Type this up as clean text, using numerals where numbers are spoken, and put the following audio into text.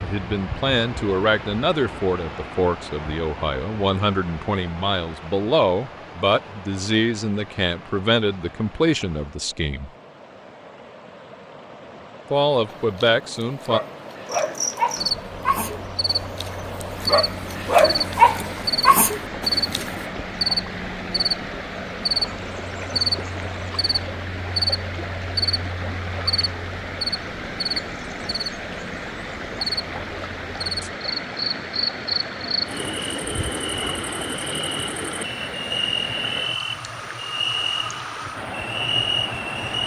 It had been planned to erect another fort at the forks of the Ohio, 120 miles below, but disease in the camp prevented the completion of the scheme. Fall of Quebec soon followed.